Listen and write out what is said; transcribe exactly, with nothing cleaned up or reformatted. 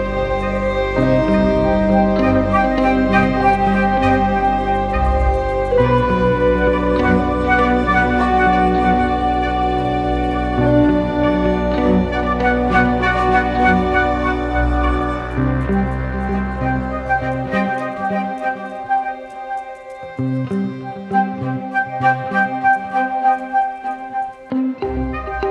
(no speech)